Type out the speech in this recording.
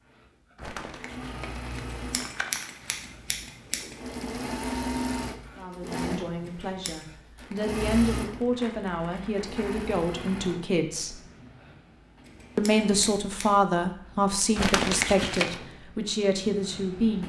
Rather than enjoying the pleasure. And at the end of a quarter of an hour, he had killed a goat and 2 kids. He remained the sort of father, half seen but respected, which he had hitherto been.